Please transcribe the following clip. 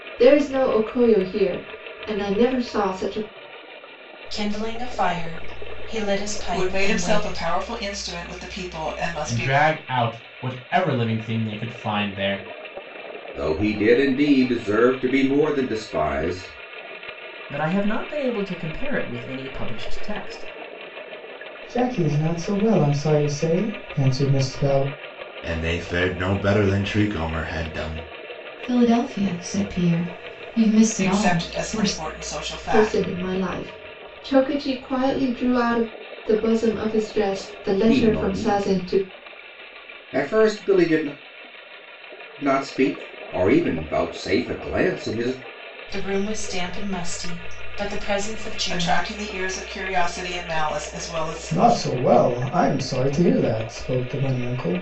There is no Okoyo here, and I never saw such a... Kindling a fire, he lit his pipe. Who had made himself a powerful instrument with the people and must be... dragged out whatever living thing they could find there. Though he did indeed deserve to be more than despised. But I have not been able to compare it with any published text. Jackie is not so well, I'm sorry to say, answered Miss Bell. And they fared no better than Treecomber had done. Philadelphia, said Pierre. You've missed it all. Accepted as an important social fact. In my life. Chokichi quietly drew out of the bosom of his dress the letter from Sazen to... At first, Billy did not speak, or even vouchsafe a glance in his... The room was damp and musty, but the presence of June... attracting the ears of curiosity and malice as well as... Not so well. I'm sorry to hear that, spoke the bunny uncle.